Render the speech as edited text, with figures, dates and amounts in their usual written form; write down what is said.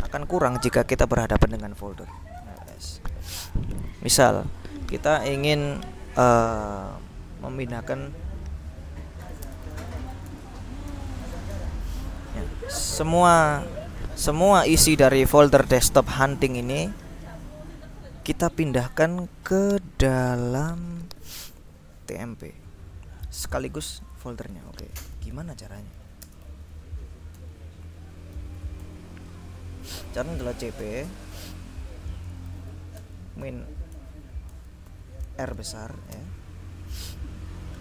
akan kurang jika kita berhadapan dengan folder. Misal kita ingin memindahkan semua isi dari folder desktop hunting ini kita pindahkan ke dalam TMP sekaligus foldernya. Oke, gimana caranya? Caranya adalah cp min R besar ya,